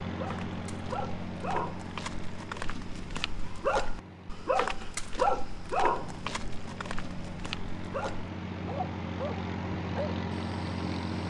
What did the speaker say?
(no speech)